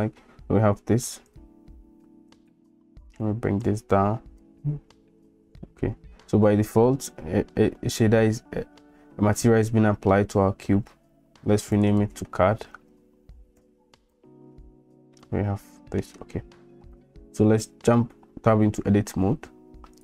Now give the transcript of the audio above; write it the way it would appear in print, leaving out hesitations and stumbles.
like we have this. We'll bring this down. Okay, so by default a shader is a material has been applied to our cube. Let's rename it to card. We have this. Okay, so let's tab into edit mode.